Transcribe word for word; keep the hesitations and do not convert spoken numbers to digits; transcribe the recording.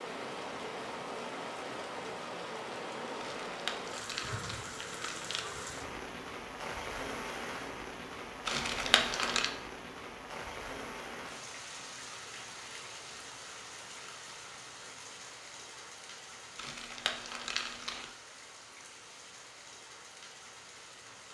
(no speech)